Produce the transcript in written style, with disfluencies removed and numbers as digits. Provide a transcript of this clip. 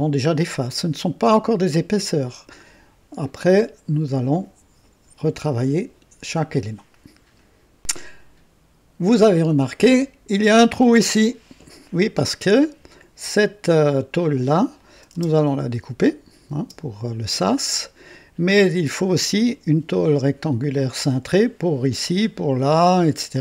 Déjà des faces, ce ne sont pas encore des épaisseurs. Après, nous allons retravailler chaque élément. Vous avez remarqué, il y a un trou ici. Oui, parce que cette tôle-là, nous allons la découper pour le sas. Mais il faut aussi une tôle rectangulaire cintrée pour ici, pour là, etc.